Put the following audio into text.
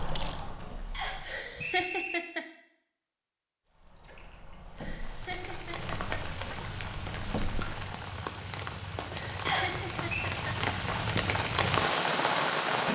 (no speech)